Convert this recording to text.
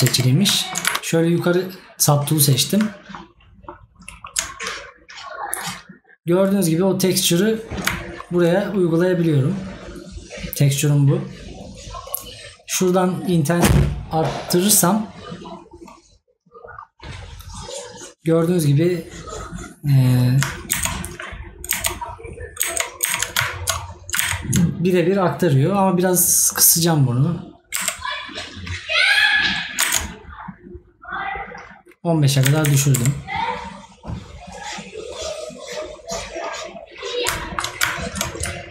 seçiliymiş. Şöyle yukarı subtool seçtim. Gördüğünüz gibi o texture'ı buraya uygulayabiliyorum. Texture'um bu. Şuradan intensity arttırırsam gördüğünüz gibi birebir aktarıyor ama biraz kısacağım bunu. 15'e kadar düşürdüm.